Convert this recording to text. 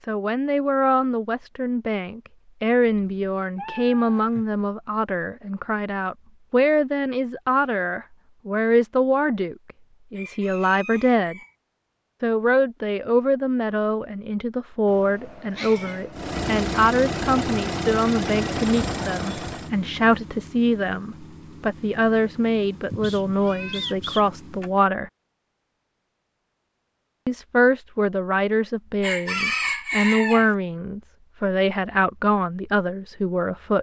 So when they were on the western bank, Arinbjorn came among them of Otter, and cried out, "Where then is Otter? Where is the Warduke? Is he alive or dead?" So rode they over the meadow and into the ford and over it, and Otter's company stood on the bank to meet them, and shouted to see them, but the others made but little noise as they crossed the water. These first were the riders of Barings and the Wormings, for they had outgone the others who were afoot.